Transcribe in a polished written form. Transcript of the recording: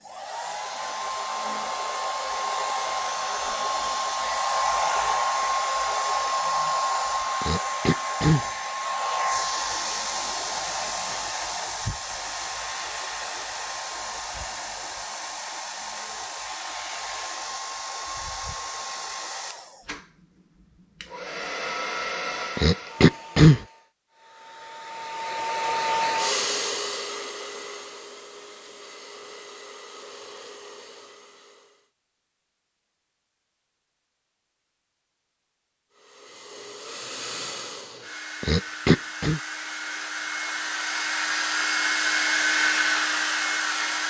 (no speech)